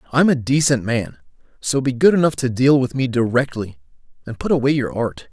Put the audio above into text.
I'm a decent man, so be good enough to deal with me directly and put away your art.